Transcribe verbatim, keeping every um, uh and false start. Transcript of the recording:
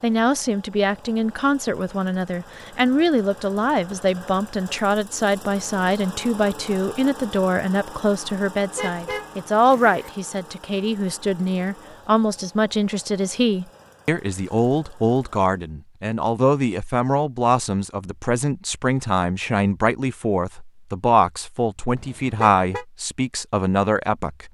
They now seemed to be acting in concert with one another, and really looked alive as they bumped and trotted side by side and two by two in at the door and up close to her bedside. "It's all right," he said to Katy, who stood near, almost as much interested as he. "Here is the old, old garden, and although the ephemeral blossoms of the present springtime shine brightly forth, the box, full twenty feet high, speaks of another epoch.